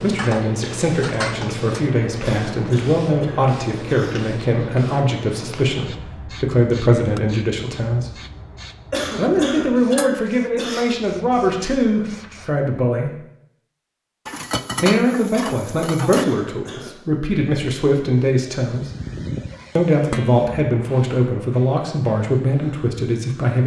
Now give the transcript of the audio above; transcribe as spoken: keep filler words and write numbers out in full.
Mister Diamond's eccentric actions for a few days past and his well-known oddity of character make him an object of suspicion, declared the president in judicial tones. "I'm going to get the reward for giving information of robbers, too," cried the bully. "They are at the bank last night with burglar tools," repeated Mister Swift in dazed tones. No doubt that the vault had been forced open, for the locks and bars were bent and twisted as if by heavy